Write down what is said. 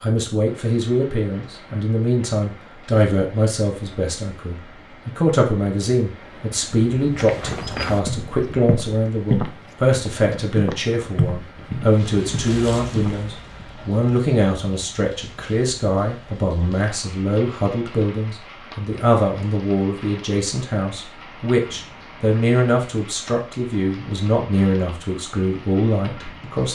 I must wait for his reappearance, and in the meantime divert myself as best I could. I caught up a magazine, but speedily dropped it to cast a quick glance around the room. First effect had been a cheerful one, owing to its 2 large windows, one looking out on a stretch of clear sky above a mass of low huddled buildings, and the other on the wall of the adjacent house, which, though near enough to obstruct the view, was not near enough to exclude all light. Across